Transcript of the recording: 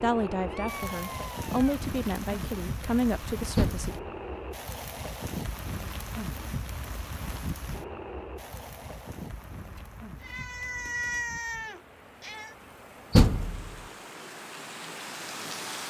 Dolly dived after her, only to be met by Kitty coming up to the surface.